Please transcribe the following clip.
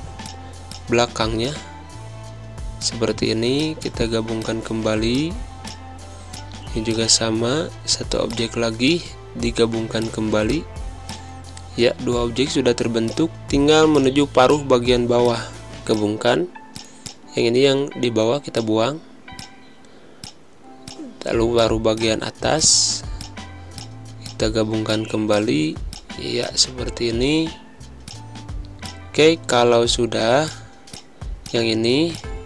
belakangnya seperti ini. Kita gabungkan kembali. Ini juga sama, satu objek lagi digabungkan kembali. Ya, dua objek sudah terbentuk, tinggal menuju paruh bagian bawah, gabungkan. Yang ini yang di bawah kita buang, lalu paruh bagian atas kita gabungkan kembali. Ya, seperti ini. Oke, kalau sudah, yang ini